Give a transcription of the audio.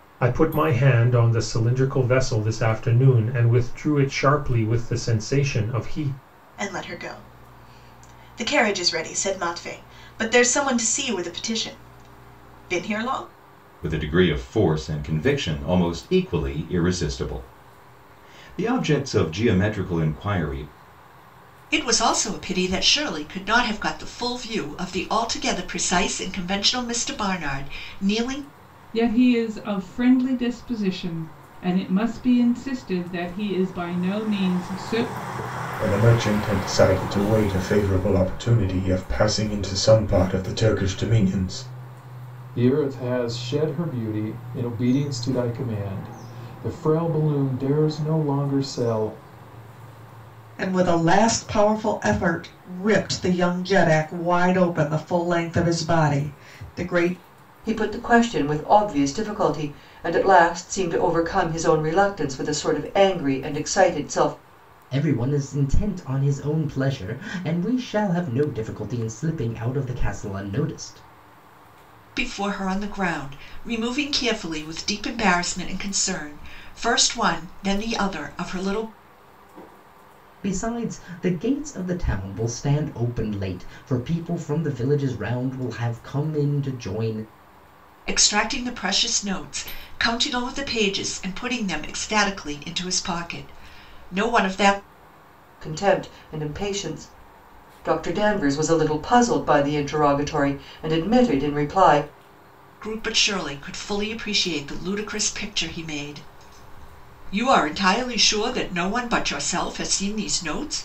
I put my hand on the cylindrical vessel this afternoon and withdrew it sharply with the sensation of heat. And let her go. The carriage is ready, said Matvey, but there's someone to see you with a petition. Been here long? With a degree of force and conviction almost equally irresistible. The objects of geometrical inquiry. It was also a pity that Shirley could not have got the full view of the altogether precise and conventional Mr. Barnard, kneeling. Yet he is of friendly disposition, and it must be insisted that he is by no means so. When the merchant had decided to wait a favourable opportunity of passing into some part of the Turkish dominions. The earth has shed her beauty in obedience to thy command. The frail balloon dares no longer sail. And with a last powerful effort ripped the young Jeddak wide open the full length of his body. The great... He put the question with obvious difficulty, and at last seemed to overcome his own reluctance with a sort of angry and excited self. Everyone is intent on his own pleasure, and we shall have no difficulty in slipping out of the castle unnoticed. Before her on the ground, removing carefully with deep embarrassment and concern, first one, then the other of her little... Besides, the gates of the town will stand open late, for people from the villages round will have come in to join. Extracting the precious notes, counting over the pages, and putting them ecstatically into his pocket. No one of them... Contempt and impatience. Dr. Danvers was a little puzzled by the interrogatory, and admitted in reply, Rupert Shirley could fully appreciate the ludicrous picture he made. You are entirely sure that no one but yourself has seen these notes?